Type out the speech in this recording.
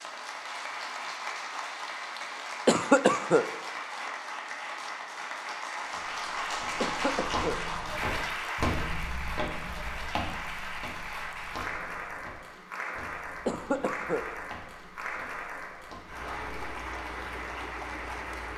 (no speech)